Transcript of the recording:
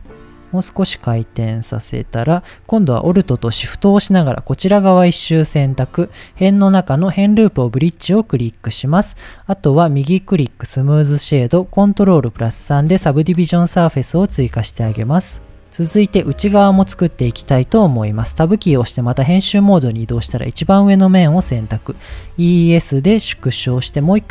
もう少し回転させたら、今度はオルトとシフトを押しながらこちら側一周選択、辺の中の辺ループをブリッジをクリックします。あとは右クリックスムーズシェード、コントロールプラス3でサブディビジョンサーフェスを追加してあげます。続いて内側も作っていきたいと思います。タブキーを押してまた編集モードに移動したら一番上の面を選択。ES で縮小してもう一